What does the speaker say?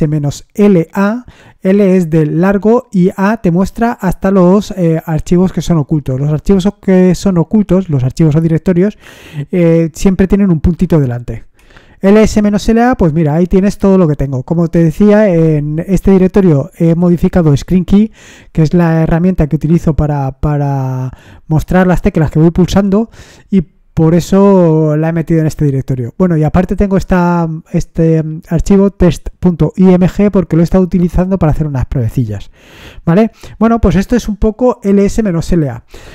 -LA. L es de largo y A te muestra hasta los archivos que son ocultos. Los archivos que son ocultos, los archivos o directorios, siempre tienen un puntito delante. ls-la, pues mira, ahí tienes todo lo que tengo. Como te decía, en este directorio he modificado ScreenKey, que es la herramienta que utilizo para mostrar las teclas que voy pulsando, y por eso la he metido en este directorio. Bueno, y aparte tengo este archivo test.img porque lo he estado utilizando para hacer unas pruebecillas, ¿vale? Bueno, pues esto es un poco ls-la.